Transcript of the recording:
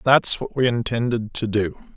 That's what we intended to do.